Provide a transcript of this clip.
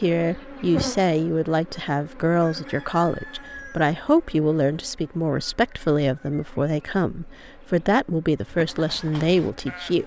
hear you say you would like to have girls at your college, but I hope you will learn to speak more respectfully of them before they come, for that will be the first lesson they will teach you.